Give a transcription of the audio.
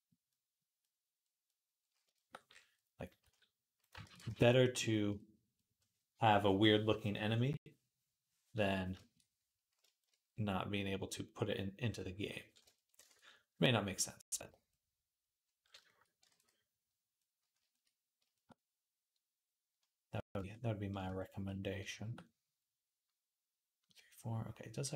Like, better to have a weird looking enemy than not being able to put it into the game. May not make sense. That would be my recommendation. 3, 4. Okay, it does